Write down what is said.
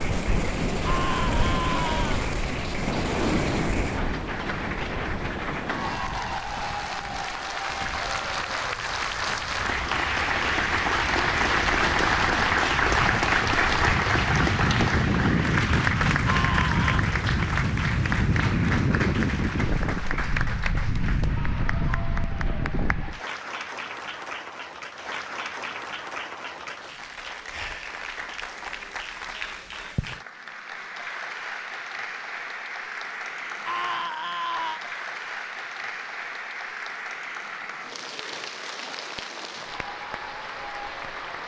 (no speech)